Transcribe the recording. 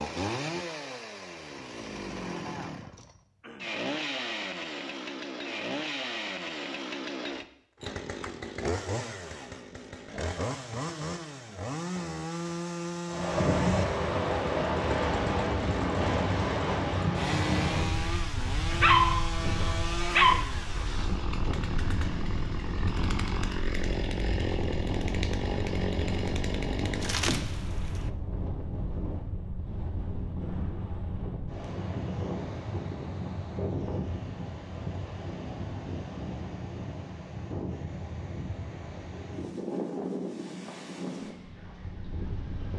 (no speech)